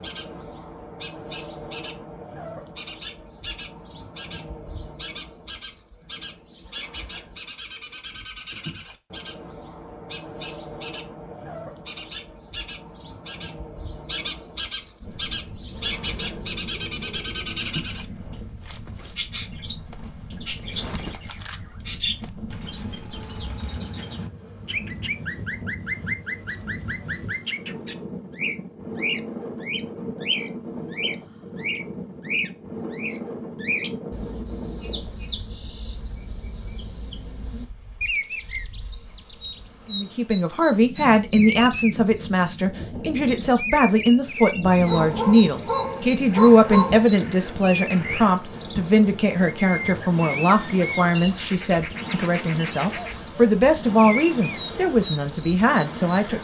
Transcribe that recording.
The keeping of Harvey had, in the absence of its master, injured itself badly in the foot by a large needle. Katie drew up in evident displeasure and prompt, to vindicate her character for more lofty acquirements, she said, correcting herself, "For the best of all reasons, there was none to be had, so I took